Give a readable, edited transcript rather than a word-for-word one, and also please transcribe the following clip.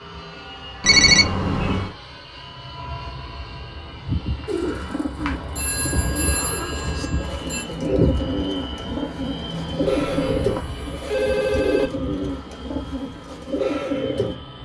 (no speech)